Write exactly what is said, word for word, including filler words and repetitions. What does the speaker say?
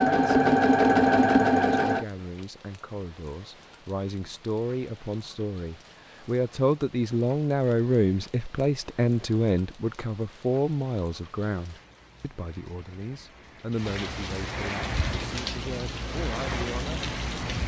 The galleries and corridors, rising story upon story. We are told that these long narrow rooms, if placed end to end, would cover four miles of ground. By the orderlies, and the moment he waited, received the word, "All right, Your Honour."